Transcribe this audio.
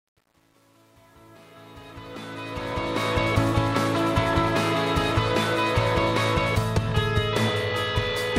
(no speech)